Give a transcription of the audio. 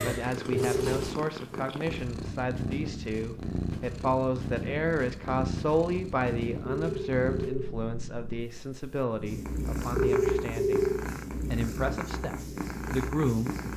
But as we have no source of cognition besides these two, it follows that error is caused solely by the unobserved influence of the sensibility upon the understanding. An impressive step. The groom